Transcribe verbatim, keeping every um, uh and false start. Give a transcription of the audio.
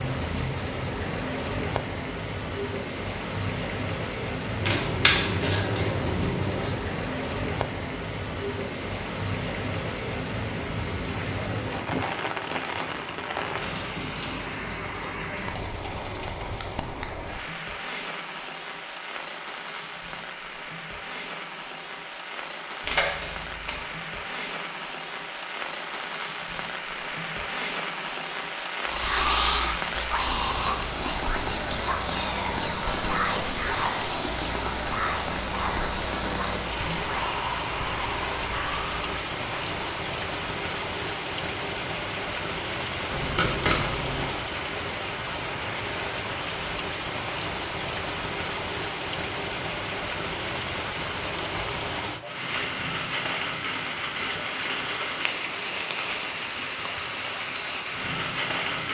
(no speech)